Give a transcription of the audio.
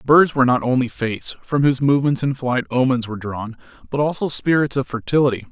Birds were not only fates, from whose movements and flight omens were drawn, but also spirits of fertility,